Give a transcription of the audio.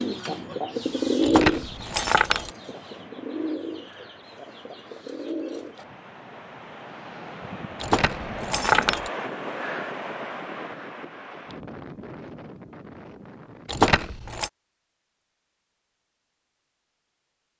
(no speech)